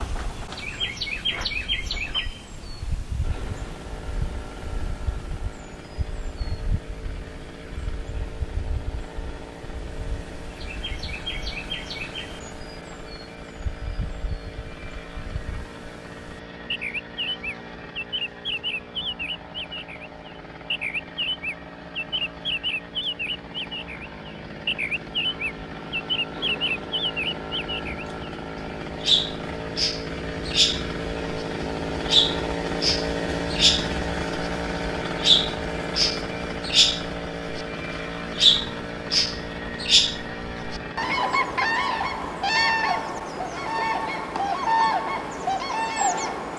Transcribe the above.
(no speech)